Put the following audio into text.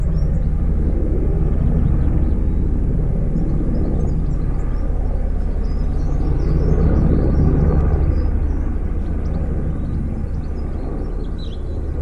(no speech)